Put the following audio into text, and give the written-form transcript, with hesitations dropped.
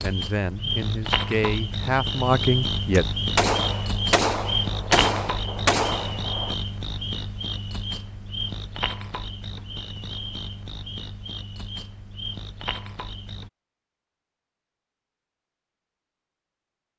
And then, in his gay, half-mocking, yet